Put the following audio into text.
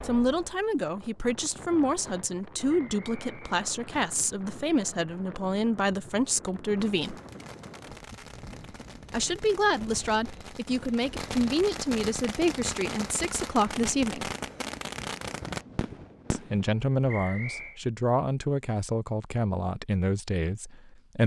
Some little time ago, he purchased from Morse Hudson 2 duplicate plaster casts of the famous head of Napoleon by the French sculptor Devine. I should be glad, Lestrade, if you could make it convenient to meet us at Baker Street at 6 o'clock this evening. And gentlemen of arms should draw unto a castle called Camelot in those days,